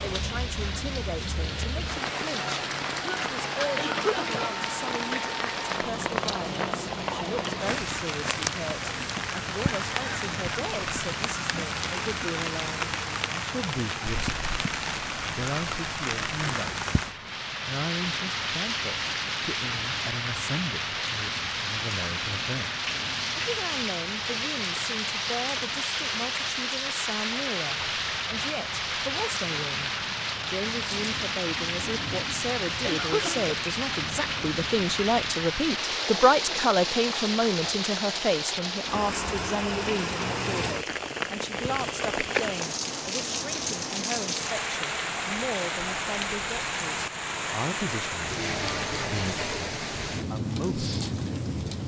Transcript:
They were trying to intimidate him, to make him flinch. Brooke was urging the other on to some immediate act of personal violence. She looked very seriously hurt. I could almost fancy her dead, said Mrs. Brooke. They would be in alarm. Could be, yes. There are situations like there are interest campers getting at an ascendant in the system of American affairs. Every now and then the wind seemed to bear the distant multitudinous sound nearer, and yet there was no wind. Jane resumed her bathing as if what Sarah did or said was not exactly the thing she liked to repeat. The bright colour came for a moment into her face when he asked to examine the wound in her forehead, and she glanced up at Jane, as if shrinking from her inspection more than the friendly doctors. Our position is a most